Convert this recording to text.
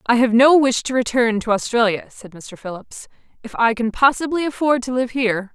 "I have no wish to return to Australia," said Mr. Phillips. "If I can possibly afford to live here,